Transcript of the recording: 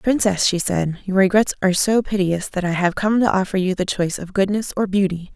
"Princess," she said, "your regrets are so piteous that I have come to offer you the choice of goodness or beauty.